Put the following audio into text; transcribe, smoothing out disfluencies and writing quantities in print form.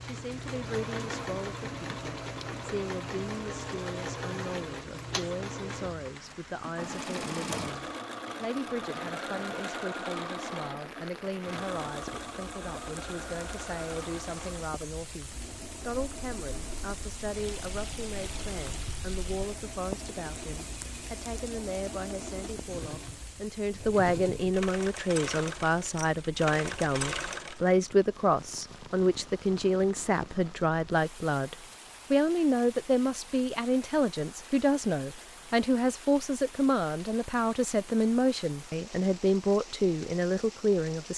She seemed to be reading the scroll of the future, seeing a dim, mysterious unknowing of joys and sorrows with the eyes of her inner vision. Lady Bridget had a funny, inscrutable little smile and a gleam in her eyes which twinkled up when she was going to say or do something rather naughty. Donald Cameron, after studying a roughly made plan and the wall of the forest about him, had taken the mare by her sandy forelock and turned the wagon in among the trees on the far side of a giant gum, blazed with a cross, on which the congealing sap had dried like blood. We only know that there must be an intelligence who does know, and who has forces at command and the power to set them in motion, and had been brought to in a little clearing of the